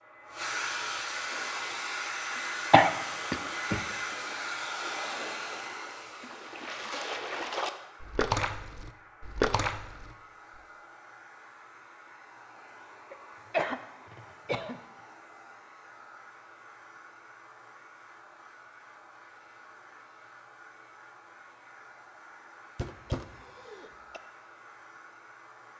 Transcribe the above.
(no speech)